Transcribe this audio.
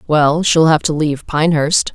Well, she'll have to leave Pinehurst.